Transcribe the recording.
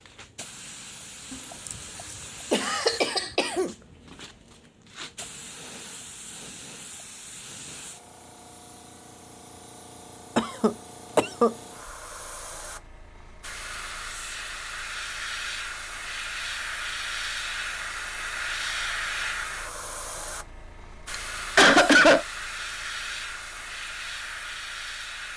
(no speech)